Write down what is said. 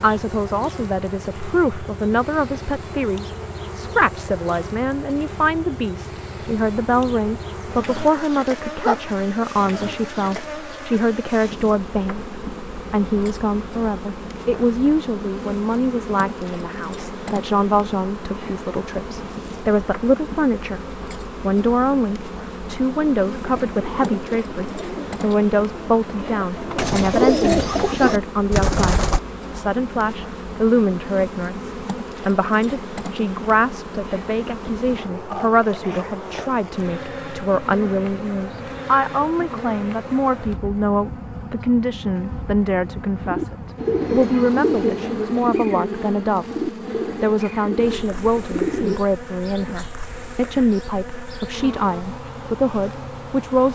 I suppose also that it is a proof of another of his pet theories. Scratch civilized man, and you find the beast." She heard the bell ring, but before her mother could catch her in her arms as she fell, she heard the carriage door bang, and he was gone forever. It was usually when money was lacking in the house that Jean Valjean took these little trips. There was but little furniture, one door only, 2 windows covered with heavy drapery, the windows bolted down, and evidently shuttered on the outside. A sudden flash illumined her ignorance, and behind it she grasped at the vague accusation her other suitor had tried to make to her unwilling ears. "I only claim that more people know the condition than dare to confess it." It will be remembered that she was more of a lark than a dove. There was a foundation of wilderness and bravery in her. A chimney pipe of sheet iron, with a hood, which rose